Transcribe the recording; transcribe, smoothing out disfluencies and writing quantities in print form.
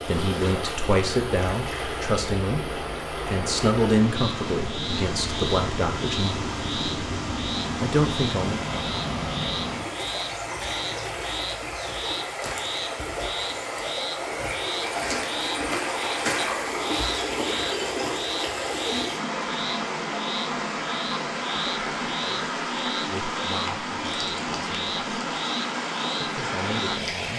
Then he blinked twice at Dal, trustingly, and snuggled in comfortably against the Black Doctor's knee. I don't think I'll make it.